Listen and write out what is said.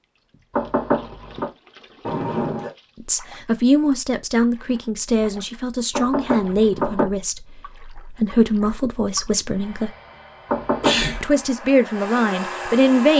A few more steps down the creaking stairs and she felt a strong hand laid upon her wrist, and heard a muffled voice whisper in English. Twist his beard from the line, but in vain.